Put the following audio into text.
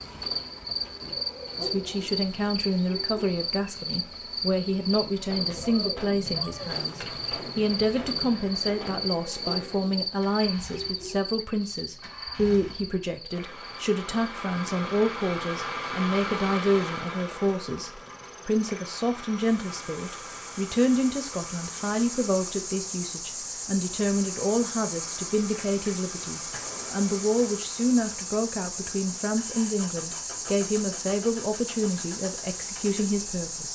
which he should encounter in the recovery of Gascony, where he had not retained a single place in his hands, he endeavoured to compensate that loss by forming alliances with several princes who, he projected, should attack France on all quarters and make a diversion of her forces. Prince of a soft and gentle spirit, returned into Scotland highly provoked at this usage, and determined at all hazards to vindicate his liberty, and the war which soon after broke out between France and England gave him a favourable opportunity of executing his purpose.